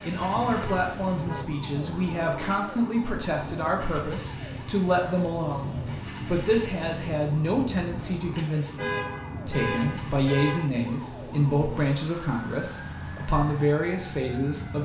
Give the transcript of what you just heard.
In all our platforms and speeches, we have constantly protested our purpose to let them alone. But this has had no tendency to convince them, taken by yeas and nays in both branches of Congress upon the various phases of